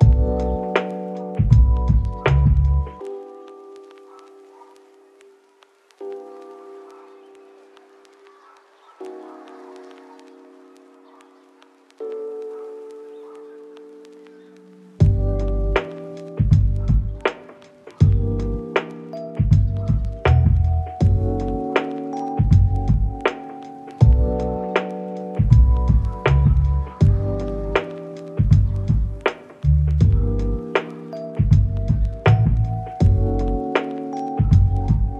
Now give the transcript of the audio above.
(no speech)